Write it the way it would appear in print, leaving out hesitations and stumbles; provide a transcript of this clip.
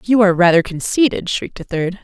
"You are rather conceited," shrieked a third.